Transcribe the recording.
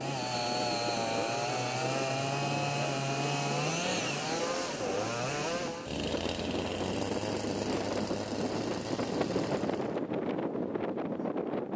(no speech)